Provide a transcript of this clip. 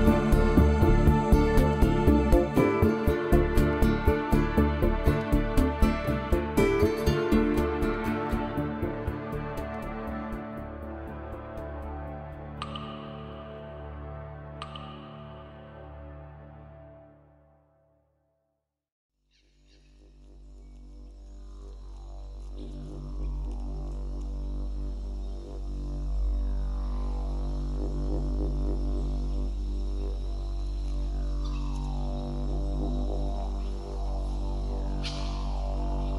(no speech)